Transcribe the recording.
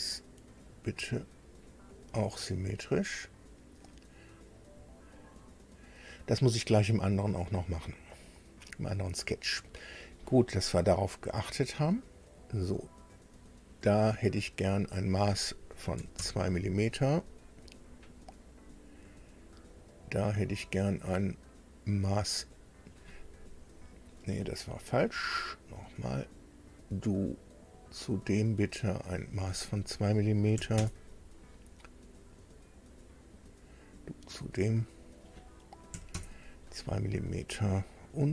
Bitte auch symmetrisch. Das muss ich gleich im anderen auch noch machen. Im anderen Sketch. Gut, dass wir darauf geachtet haben. So, da hätte ich gern ein Maß von 2 mm. Da hätte ich gern ein Maß. Nee, das war falsch. Nochmal. Du zudem bitte ein Maß von 2 mm. Du zudem 2 mm.